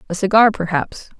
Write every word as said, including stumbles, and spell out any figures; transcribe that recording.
A cigar, perhaps.